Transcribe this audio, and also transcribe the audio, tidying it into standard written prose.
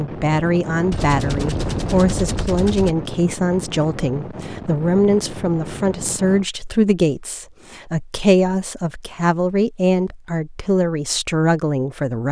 battery on battery, horses plunging and caissons jolting. The remnants from the front surged through the gates, a chaos of cavalry and artillery struggling for the